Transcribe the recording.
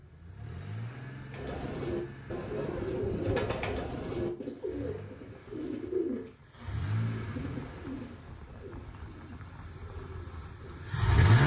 (no speech)